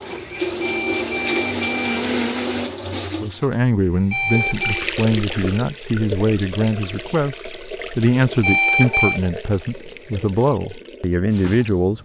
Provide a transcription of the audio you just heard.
He was so angry when Vincent explained that he did not see his way to grant his request that he answered the impertinent peasant with a blow. Of individuals